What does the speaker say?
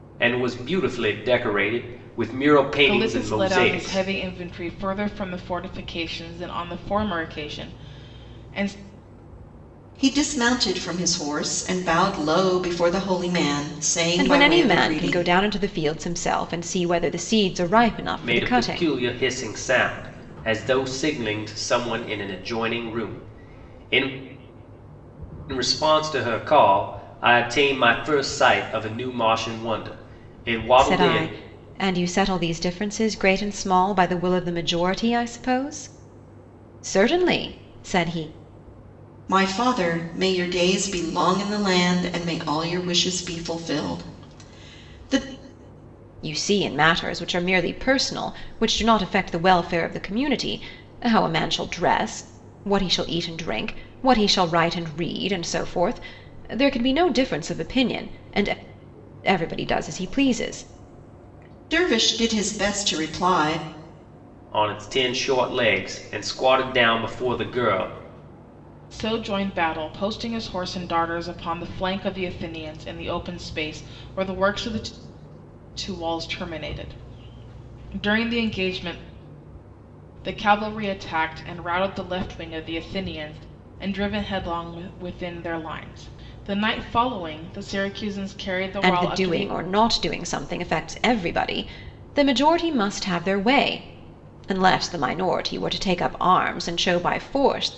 and was beautifully decorated with mural paintings and mosaics. Led out his heavy infantry further from the fortifications than on the former occasion, and he dismounted from his horse and bowed low before the holy man, saying, and when any man can go down into the fields himself and see whether the seeds are ripe enough for the cutting. Made a peculiar hissing sound, as though signaling to someone in an adjoining room. In response to her call, I obtained my first sight of a new Martian wonder. It waddled in. Said I, and you settle these differences, great and small, by the will of the majority, I suppose? Certainly, said he. My father, may your days be long in the land, and may all your wishes be fulfilled. You see, in matters which are merely personal, which do not affect the welfare of the community, how a man shall dress, what he shall eat and drink, what he shall write and read, and so forth, there can be no difference of opinion, and everybody does as he pleases. Dervish did his best to reply, on its 10 short legs, and squatted down before the girl. So joined battle, posting his horse and darters upon the flank of the Athenians in the open space where the works of the two walls terminated. During the engagement, the cavalry attacked and routed the left wing of the Athenians and driven headlong within their lines. The night following, the Syracusans carried the wall up to the... And the doing or not doing something affects everybody. The majority must have their way, unless the minority were to take up arms and show by force